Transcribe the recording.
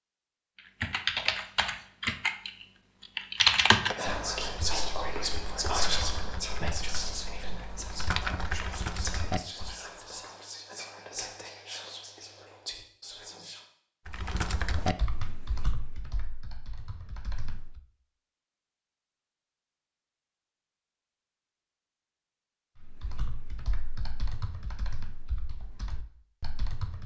(no speech)